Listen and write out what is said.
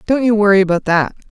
Don't you worry about that.